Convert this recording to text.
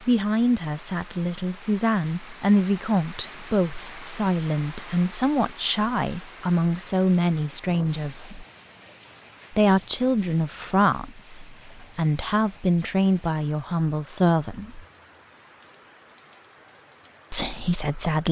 Behind her sat little Suzanne and the Vicomte, both silent and somewhat shy among so many strangers. They are children of France, and have been trained by your humble servant, he said sadly.